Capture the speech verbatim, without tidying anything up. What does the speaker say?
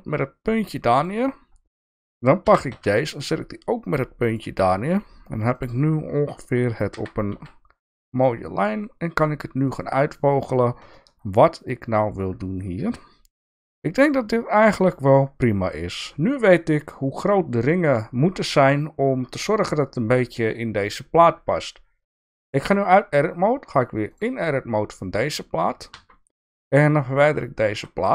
met het puntje daar neer. Dan pak ik deze en zet ik die ook met het puntje daar neer. En dan heb ik nu ongeveer het op een mooie lijn. En kan ik het nu gaan uitvogelen wat ik nou wil doen hier. Ik denk dat dit eigenlijk wel prima is. Nu weet ik hoe groot de ringen moeten zijn om te zorgen dat het een beetje in deze plaat past. Ik ga nu uit Edit Mode, ga ik weer in Edit Mode van deze plaat. En dan verwijder ik deze plaat.